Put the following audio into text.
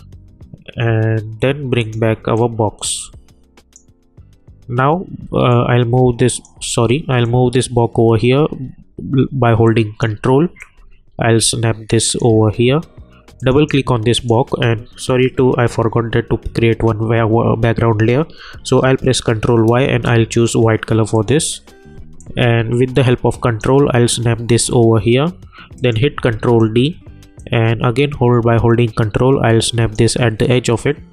and then bring back our box. Now I'll move this box over here by holding Control. I'll snap this over here, double click on this box, and I forgot that to create one background layer, so I'll press Ctrl Y and I'll choose white color for this, and with the help of Control I'll snap this over here, then hit Ctrl D, and again by holding Control I'll snap this at the edge of it.